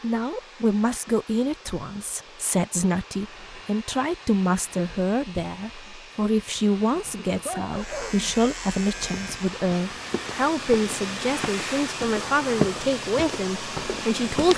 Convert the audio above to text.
"Now we must go in at once," said Snati, "and try to master her there, for if she once gets out, we shall have no chance with her." Helpin suggested things for my father to take with him, and she told